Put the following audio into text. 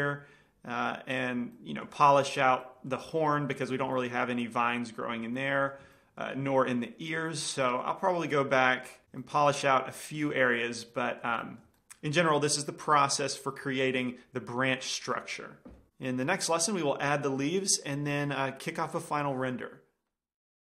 and polish out the horn because we don't really have any vines growing in there, nor in the ears. So I'll probably go back and polish out a few areas, but in general, this is the process for creating the branch structure. In the next lesson, we will add the leaves and then kick off a final render.